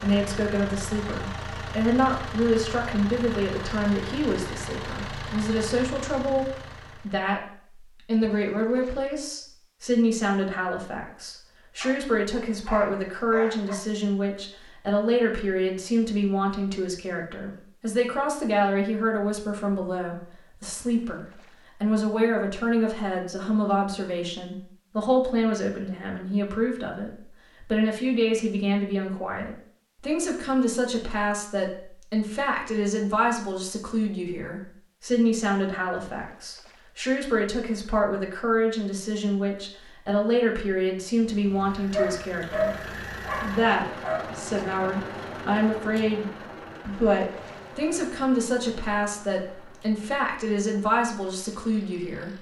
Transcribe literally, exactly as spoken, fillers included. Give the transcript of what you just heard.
and they had spoken of the sleeper. It had not really struck him vividly at the time that he was the sleeper. Was it a social trouble that, in the Great Roadway Place, Sidney sounded Halifax. Shrewsbury took his part with a courage and decision which, at a later period, seemed to be wanting to his character. As they crossed the gallery, he heard a whisper from below, "The sleeper," and was aware of a turning of heads, a hum of observation. The whole plan was open to him, and he approved of it. But in a few days he began to be unquiet. Things have come to such a pass that, in fact, it is advisable to seclude you here. Sidney sounded Halifax. Shrewsbury took his part with a courage and decision which, at a later period, seemed to be wanting to his character. "That," said Howard, "I am afraid, but things have come to such a pass that, in fact, it is advisable to seclude you here."